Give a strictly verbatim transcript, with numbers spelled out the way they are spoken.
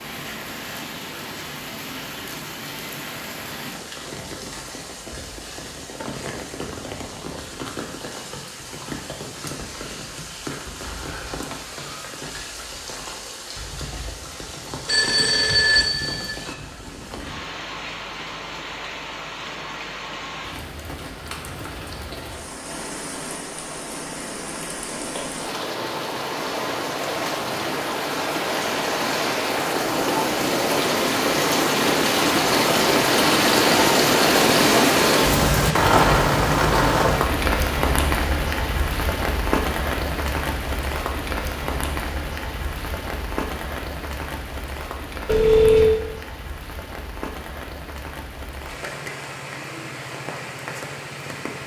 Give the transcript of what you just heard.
(no speech)